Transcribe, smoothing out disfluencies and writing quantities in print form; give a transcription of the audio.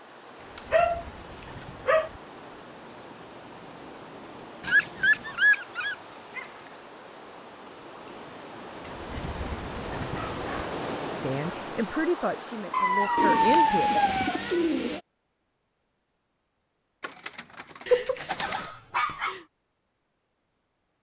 And Prudy thought she meant to lift her into it.